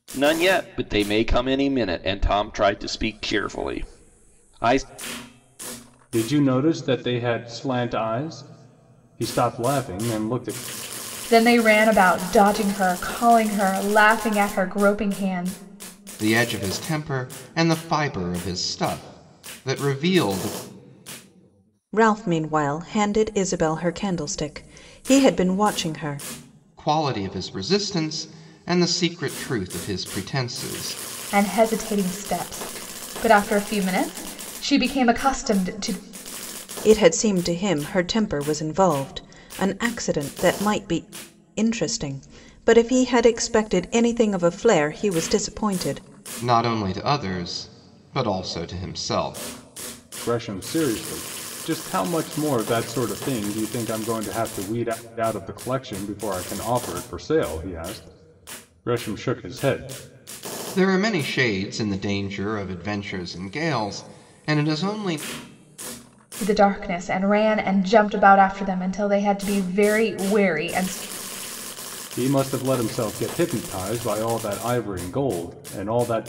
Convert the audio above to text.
None yet, but they may come any minute, and Tom tried to speak cheerfully. Did you notice that they had slant eyes? He stopped laughing and looked at her. Then they ran about, dodging her, calling her, laughing at her groping hand. The edge of his temper and the fiber of his stuff that revealed... Ralph, meanwhile, handed Isabel her candlestick. He had been watching her. Quality of his resistance and the secret truth of his pretenses. And hesitating steps. But after a few minutes, she became accustomed to... It had seemed to him her temper was involved, an accident that might be interesting. But if he had expected anything of a flair, he was disappointed. Not only to others, but also to himself. Gresham, seriously, just how much more of that sort of thing do you think I'm going to have to weed out of the collection before I can offer it for sale, he asked. Gresham shook his head. There are many shades in the danger of adventures and gales, and it is only... the darkness, and ran and jumped about after them until they had to be very wary and... He must have let himself get hypnotized by all that ivory and gold, and all that